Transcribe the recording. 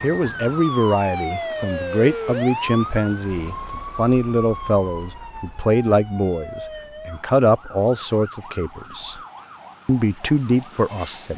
Here was every variety, from the great ugly chimpanzee to funny little fellows who played like boys, and cut up all sorts of capers. "It wouldn't be too deep for us," said